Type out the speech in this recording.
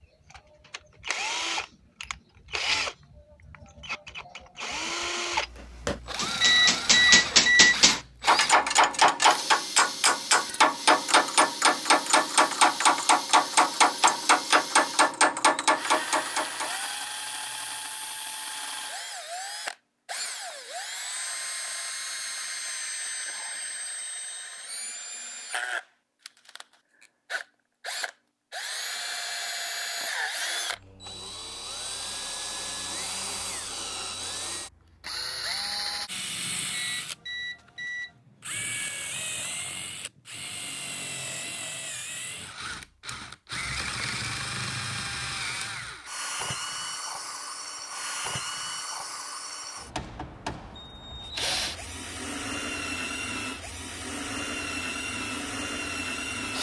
(no speech)